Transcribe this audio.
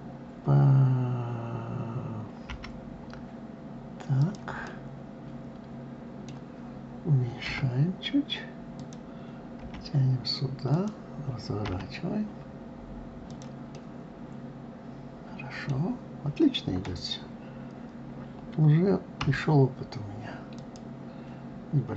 Так. Уменьшаем чуть. Тянем сюда. Разворачиваем. Хорошо. Отлично идет все. Уже пришел опыт у меня.